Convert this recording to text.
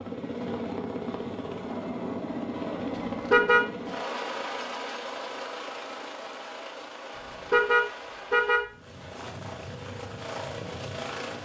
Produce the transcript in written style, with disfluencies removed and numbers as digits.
(no speech)